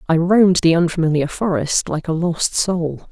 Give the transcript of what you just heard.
I roamed the unfamiliar forest like a lost soul.